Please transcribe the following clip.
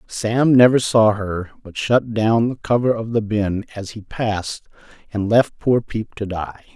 Sam never saw her, but shut down the cover of the bin as he passed and left poor Peep to die.